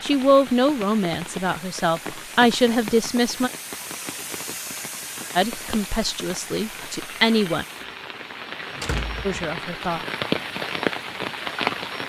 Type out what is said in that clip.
She wove no romance about herself. I should have dismissed my tempestuously to anyone. Closure of her thought.